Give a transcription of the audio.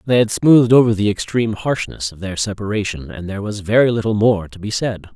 They had smoothed over the extreme harshness of their separation, and there was very little more to be said.